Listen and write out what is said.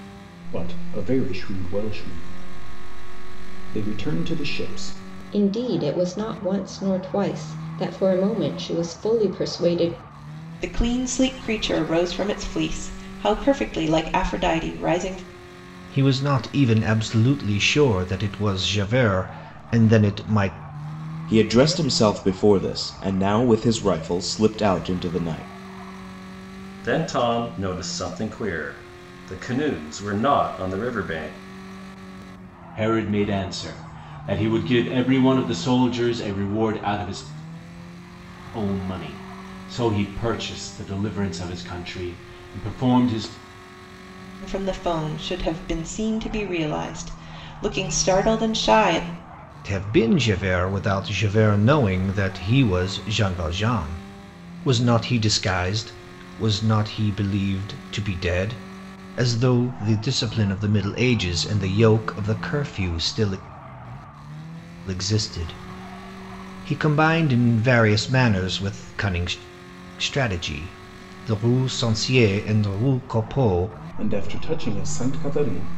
but a very shrewd Welshman. They returned to the ships. Indeed, it was not once nor twice that for a moment she was fully persuaded. The clean, sleek creature rose from its fleece, how perfectly like Aphrodite rising. He was not even absolutely sure that it was Javert, and then it might. He had dressed himself before this, and now with his rifle slipped out into the night. Then Tom noticed something queer. The canoes were not on the riverbank. Herod made answer that he would give every one of the soldiers a reward out of his own money. So he purchased the deliverance of his country and performed his from the phone should have been seen to be realized, looking startled and shy. It have been Javert without Javert knowing that he was Jean Valjean. Was not he disguised? Was not he believed to be dead? As though the discipline of the Middle Ages and the yoke of the curfew still existed. He combined in various manners with cunning strategy the Rue St-Cyr and the Rue Copeau, and after touching a Sainte Catherine,